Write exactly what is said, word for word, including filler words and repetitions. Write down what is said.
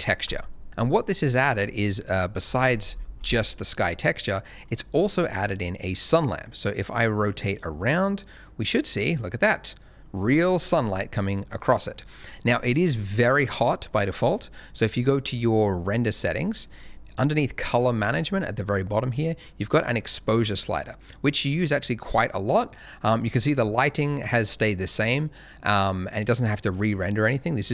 texture. And what this has added is, uh, besides just the sky texture, it's also added in a sun lamp. So if I rotate around, we should see, look at that, real sunlight coming across it. Now it is very hot by default. So if you go to your render settings, underneath color management at the very bottom here, you've got an exposure slider, which you use actually quite a lot. Um, you can see the lighting has stayed the same, um, and it doesn't have to re-render anything. This is